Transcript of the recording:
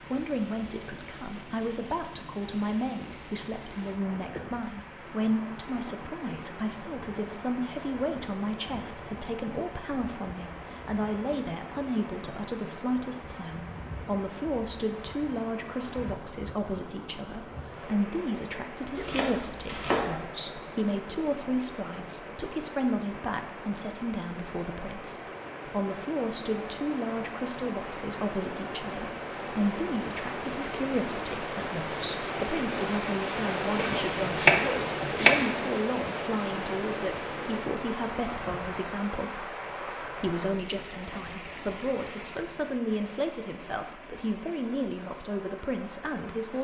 Wondering whence it could come, I was about to call to my maid, who slept in the room next mine, when, to my surprise, I felt as if some heavy weight on my chest had taken all power from me, and I lay there unable to utter the slightest sound. On the floor stood 2 large crystal boxes opposite each other, and these attracted his curiosity, of course. He made 2 or 3 strides, took his friend on his back, and set him down before the prince. On the floor stood 2 large crystal boxes opposite each other, and these attracted his curiosity at once. The prince did not understand why he should run to the wall, but when he saw Long flying towards it, he thought he had better follow his example. He was only just in time, for Broad had so suddenly inflated himself that he very nearly knocked over the prince and his horse.